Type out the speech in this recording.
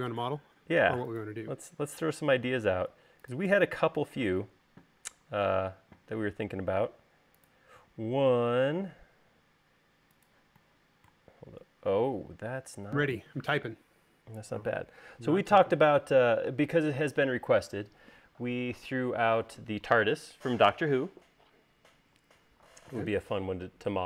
going to model? Yeah. Or what we're going to do? Let's throw some ideas out, because we had a few that we were thinking about. One. Hold up. Oh, that's not ready. I'm typing. That's not bad. So we talked about, because it has been requested, we threw out the TARDIS from Doctor Who. It would be a fun one to model.